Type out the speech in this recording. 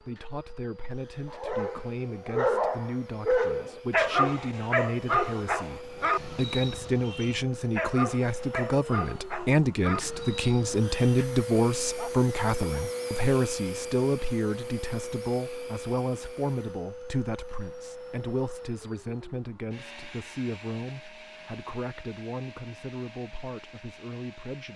They taught their penitent to declaim against the new doctrines, which she denominated heresy, against innovations in ecclesiastical government, and against the king's intended divorce from Catherine. Heresy still appeared detestable as well as formidable to that prince, and whilst his resentment against the See of Rome had corrected one considerable part of his early prejudice,